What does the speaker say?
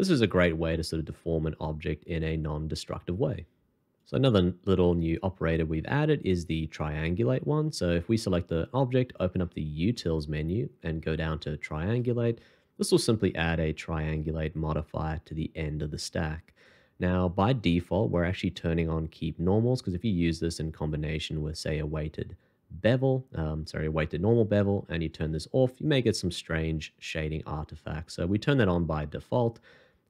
This is a great way to sort of deform an object in a non-destructive way. So another little new operator we've added is the triangulate one. So if we select the object, open up the utils menu and go down to triangulate, this will simply add a triangulate modifier to the end of the stack. Now, by default, we're actually turning on keep normals, because if you use this in combination with, say, a weighted normal bevel, and you turn this off, you may get some strange shading artifacts. So we turn that on by default.